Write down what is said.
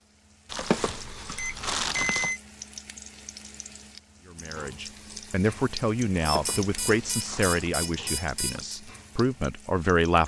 your marriage, and therefore tell you now that with great sincerity I wish you happiness. Improvement, or very laughable.